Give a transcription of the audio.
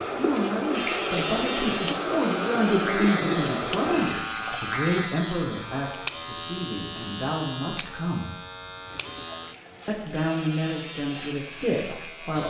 The great emperor asks to see thee, and thou must come. Press down the metal gems with a stick, while